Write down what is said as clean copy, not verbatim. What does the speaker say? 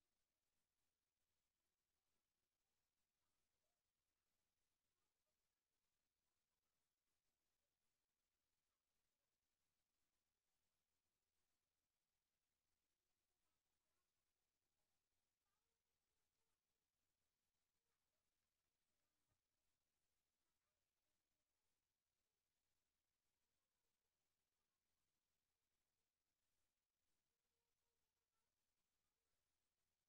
(no speech)